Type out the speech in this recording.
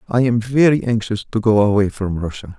I am very anxious to go away from Russia.